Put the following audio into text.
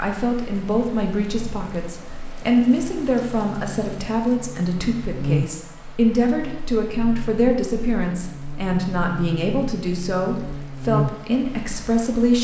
I felt in both my breeches pockets, and missing therefrom a set of tablets and a toothpick case, endeavoured to account for their disappearance, and not being able to do so, felt inexpressibly